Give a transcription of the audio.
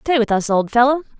Stay with us, old fellow.